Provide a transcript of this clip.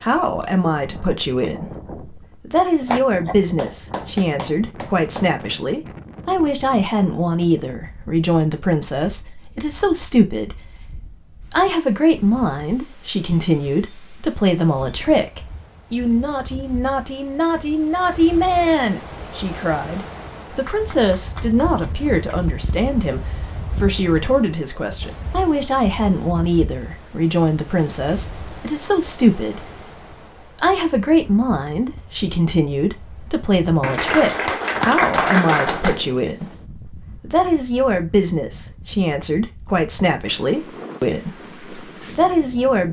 How am I to put you in?" "That is your business," she answered, quite snappishly. "I wish I hadn't one either," rejoined the Princess. "It is so stupid. I have a great mind," she continued, "to play them all a trick. You naughty, naughty, naughty, naughty man!" she cried. The Princess did not appear to understand him, for she retorted his question. "I wish I hadn't one either," rejoined the Princess. "It is so stupid. I have a great mind," she continued, "to play them all a trick." "How am I to put you in?" "That is your business," she answered, quite snappishly. "That is your